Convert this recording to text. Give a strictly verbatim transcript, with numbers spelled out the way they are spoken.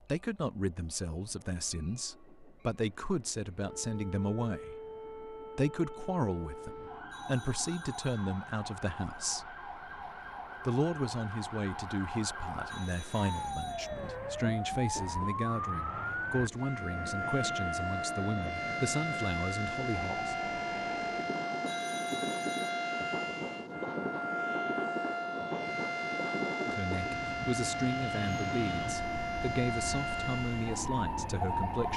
They could not rid themselves of their sins, but they could set about sending them away. They could quarrel with them and proceed to turn them out of the house. The Lord was on his way to do his part in their final punishment. Strange faces in the guardroom caused wonderings and questions amongst the women, the sunflowers and hollyhocks. Her neck was a string of amber beads that gave a soft, harmonious light to her complexion.